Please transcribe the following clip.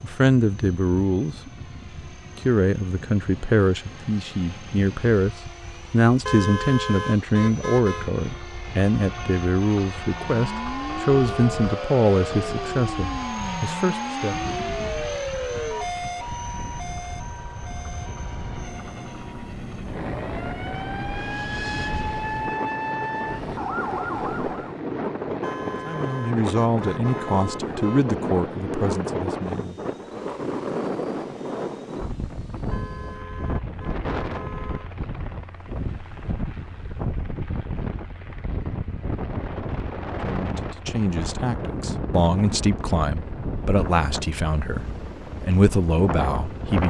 A friend of de Bérull's, curé of the country parish of Clichy, near Paris, announced his intention of entering the oratory, and at de Bérull's request, chose Vincent de Paul as his successor. His first step he resolved at any cost to rid the court of the presence of this man. To change his tactics. Long and steep climb, but at last he found her, and with a low bow he began